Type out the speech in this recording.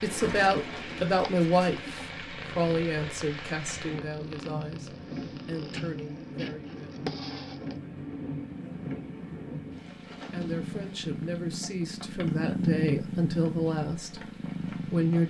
It's about my wife, Crawley answered, casting down his eyes and turning very red. And their friendship never ceased from that day until the last, when your